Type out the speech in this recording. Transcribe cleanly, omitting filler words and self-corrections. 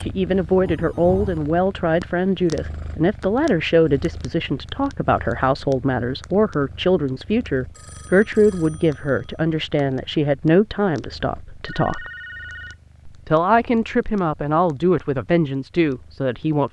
She even avoided her old and well-tried friend Judith, and if the latter showed a disposition to talk about her household matters or her children's future, Gertrude would give her to understand that she had no time to stop to talk. "Till I can trip him up, and I'll do it with a vengeance, too, so that he won't